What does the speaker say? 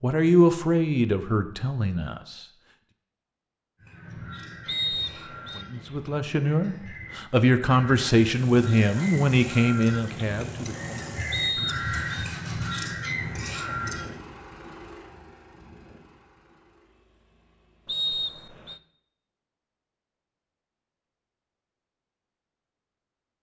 What are you afraid of her telling us? Acquaintance with Lacheneur? Of your conversation with him when he came in a cab to the corner?